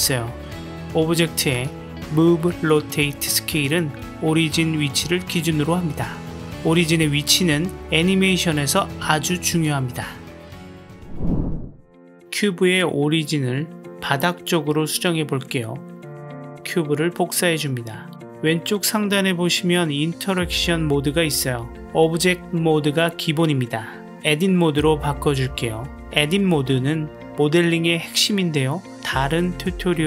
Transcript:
있어요. 오브젝트의 Move, Rotate 스케일은 오리진 위치를 기준으로 합니다. 오리진의 위치는 애니메이션에서 아주 중요합니다. 큐브의 오리진을 바닥 쪽으로 수정해 볼게요. 큐브를 복사해 줍니다. 왼쪽 상단에 보시면 인터랙션 모드가 있어요. 오브젝트 모드가 기본입니다. 에딧 모드로 바꿔줄게요. 에딧 모드는 모델링의 핵심인데요. 다른 튜토리얼